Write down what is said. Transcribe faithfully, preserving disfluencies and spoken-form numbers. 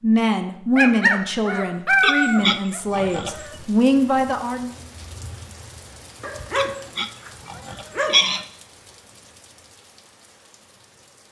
Men, women, and children, freedmen and slaves, winged by the ardent...